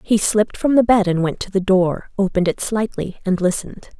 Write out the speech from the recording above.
He slipped from the bed and went to the door, opened it slightly, and listened.